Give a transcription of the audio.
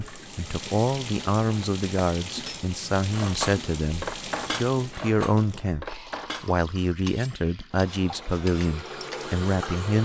and took all the arms of the guards, and Sahim said to them, "Go to your own camp," while he re entered Ajib's pavilion and wrapping him